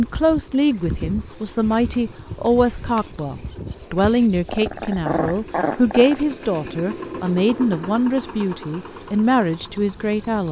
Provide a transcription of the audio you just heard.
In close league with him was the mighty Owath Kakwa, dwelling near Cape Canaveral, who gave his daughter, a maiden of wondrous beauty, in marriage to his great ally.